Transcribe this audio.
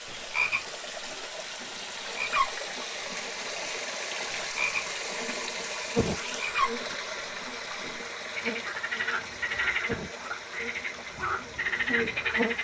(no speech)